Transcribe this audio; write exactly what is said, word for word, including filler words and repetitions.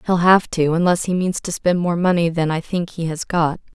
He'll have to unless he means to spend more money than I think he has got.